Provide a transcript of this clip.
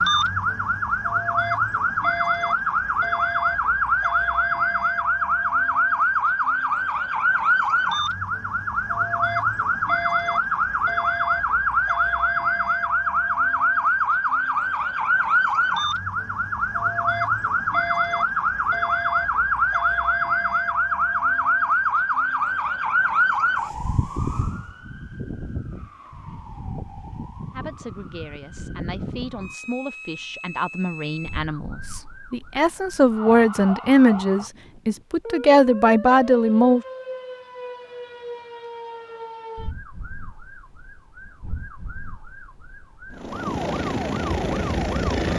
Habits are gregarious, and they feed on smaller fish and other marine animals. The essence of words and images is put together by bodily motion.